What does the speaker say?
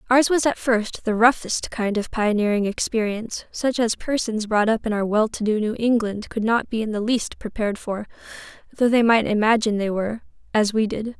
Ours was at first the roughest kind of pioneering experience, such as persons brought up in our well-to-do New England could not be in the least prepared for, though they might imagine they were, as we did.